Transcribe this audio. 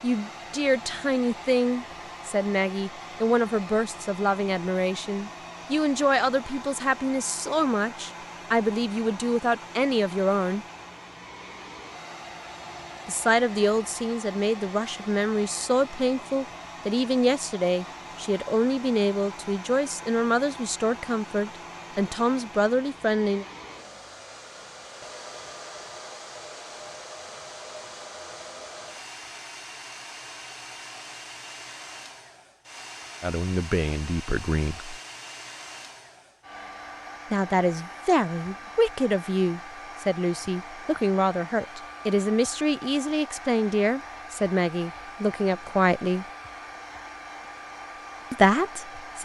"You dear tiny thing," said Maggie, in one of her bursts of loving admiration. "You enjoy other people's happiness so much. I believe you would do without any of your own." The sight of the old scenes had made the rush of memories so painful that even yesterday she had only been able to rejoice in her mother's restored comfort and Tom's brotherly friendliness. Shadowing the bay in deeper green. "Now that is very wicked of you," said Lucy, looking rather hurt. "It is a mystery easily explained, dear," said Maggie, looking up quietly. "That?"